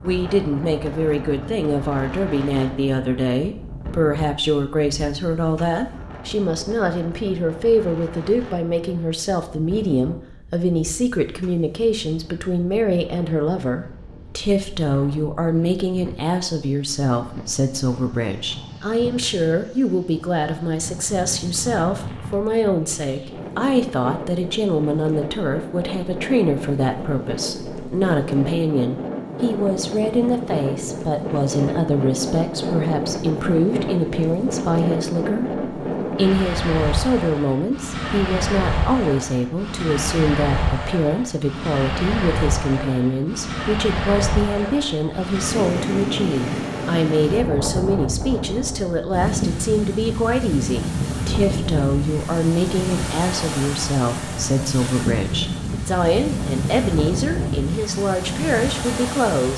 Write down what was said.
We didn't make a very good thing of our derby nag the other day. Perhaps your grace has heard all that? She must not impede her favor with the Duke by making herself the medium of any secret communications between Mary and her lover. Tifto, you are making an ass of yourself, said Silverbridge. I am sure you will be glad of my success yourself, for my own sake. I thought that a gentleman on the turf would have a trainer for that purpose, not a companion. He was red in the face, but was in other respects perhaps improved in appearance by his liquor. In his more sober moments, he was not always able to assume that appearance of equality with his companions, which it was the ambition of his soul to achieve. I made ever so many speeches till at last it seemed to be quite easy. Tifto, you are making an ass of yourself, said Silverbridge. Zion and Ebenezer in his large parish would be closed.